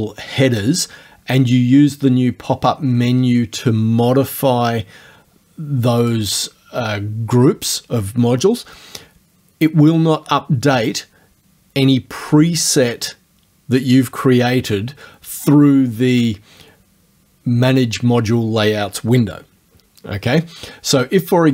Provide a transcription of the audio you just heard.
headers, and you use the new pop-up menu to modify those groups of modules, it will not update any preset that you've created through the Manage Module Layouts window. Okay, so if, for